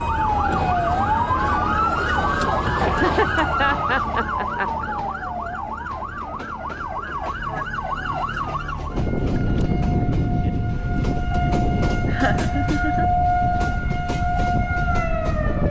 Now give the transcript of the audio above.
(no speech)